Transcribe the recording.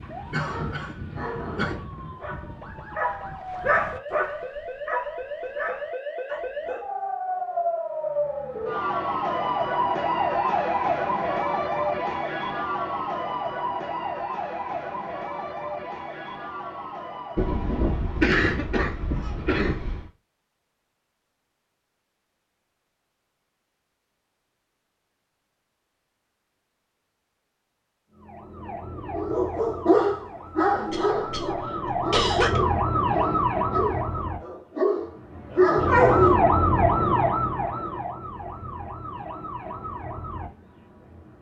(no speech)